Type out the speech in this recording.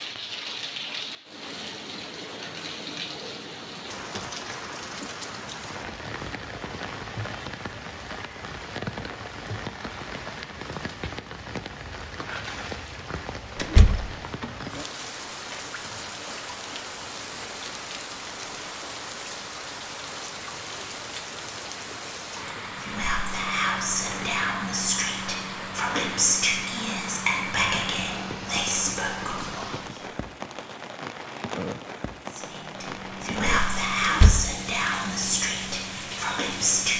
Throughout the house and down the street, from lips to